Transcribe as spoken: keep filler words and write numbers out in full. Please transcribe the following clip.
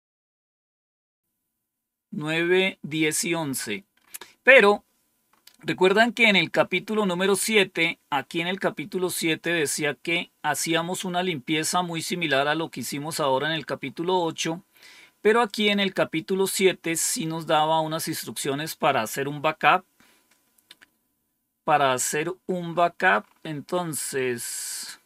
nueve, diez y once. Pero recuerdan que en el capítulo número siete, aquí en el capítulo siete decía que hacíamos una limpieza muy similar a lo que hicimos ahora en el capítulo ocho, pero aquí en el capítulo siete sí nos daba unas instrucciones para hacer un backup. Para hacer un backup, entonces